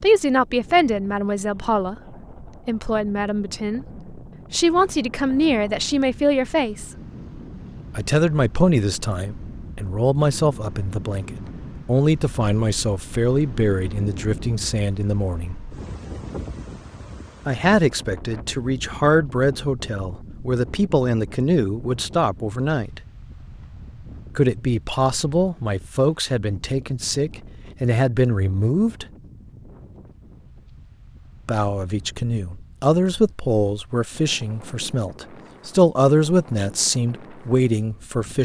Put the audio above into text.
Please do not be offended, Mademoiselle Paula, implored Madame Boutin. She wants you to come near that she may feel your face. I tethered my pony this time and rolled myself up in the blanket, only to find myself fairly buried in the drifting sand in the morning. I had expected to reach Hardbread's hotel, where the people in the canoe would stop overnight. Could it be possible my folks had been taken sick and had been removed? Bow of each canoe. Others with poles were fishing for smelt. Still others with nets seemed waiting for fish.